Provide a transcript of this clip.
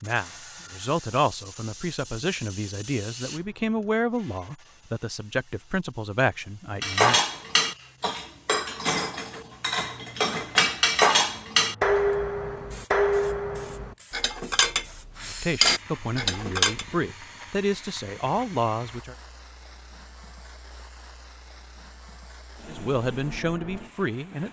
Now, it resulted also from the presupposition of these ideas that we became aware of a law that the subjective principles of action, i.e. the point of view merely free. That is to say, all laws which are his will had been shown to be free and